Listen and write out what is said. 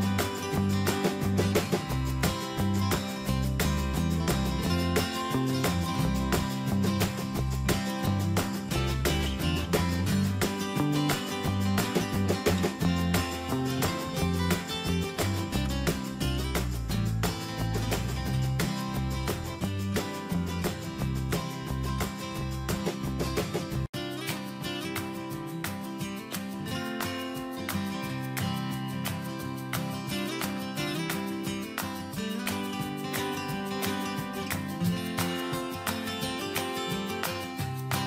(no speech)